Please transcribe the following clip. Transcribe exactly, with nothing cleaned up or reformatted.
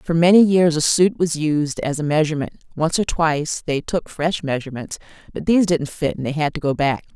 For many years, a suit was used as a measurement. Once or twice, they took fresh measurements, but these didn't fit and they had to go back.